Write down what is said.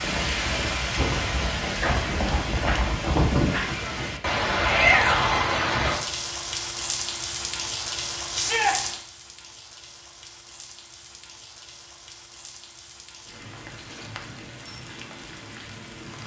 (no speech)